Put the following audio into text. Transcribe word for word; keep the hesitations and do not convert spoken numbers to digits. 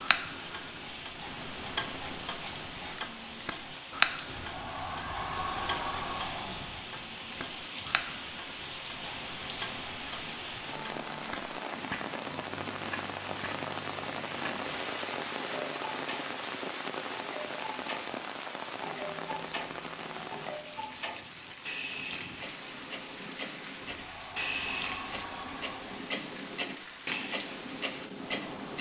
(no speech)